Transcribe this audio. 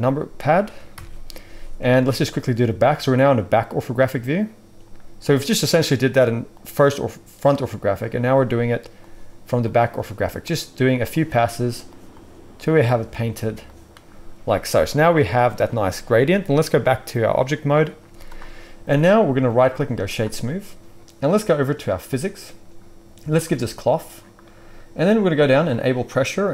number pad. And let's just quickly do the back. So we're now in the back orthographic view. So we've just essentially did that in first or front orthographic, and now we're doing it from the back orthographic, just doing a few passes till we have it painted like so. So now we have that nice gradient, and let's go back to our object mode. And now we're going to right click and go shade smooth. And let's go over to our physics. Let's give this cloth. And then we're going to go down and enable pressure.